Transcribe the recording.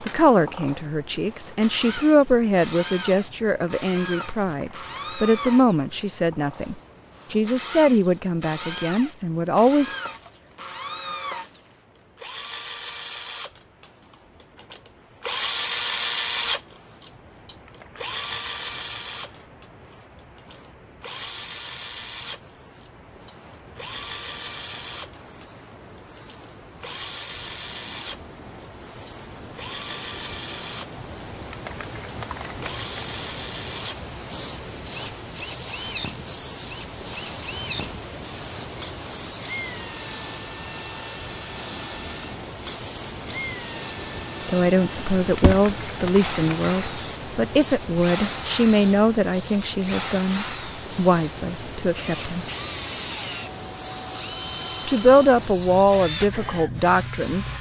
The color came to her cheeks, and she threw up her head with a gesture of angry pride, but at the moment she said nothing. Jesus said he would come back again, and would always... Though I don't suppose it will, the least in the world. But if it would, she may know that I think she has done wisely to accept him. To build up a wall of difficult doctrines